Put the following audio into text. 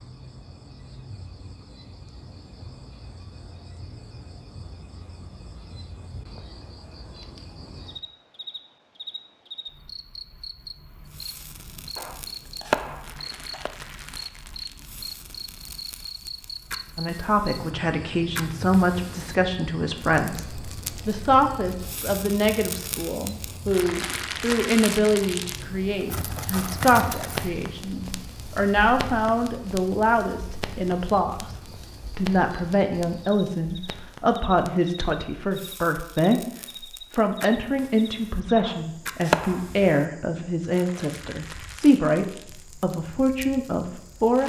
On a topic which had occasioned so much discussion to his friends. The sophists of the negative school, who, through inability to create, and scoffed at creation, are now found the loudest in applause. Did not prevent young Ellison, upon his 21st birthday, from entering into possession, as the heir of his ancestor, Seabright, of a fortune of $4